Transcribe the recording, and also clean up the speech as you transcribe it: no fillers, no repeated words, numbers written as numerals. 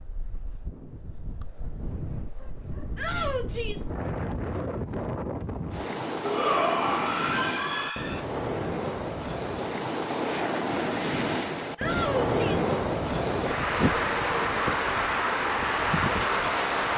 Oh, jeez. Oh, jeez.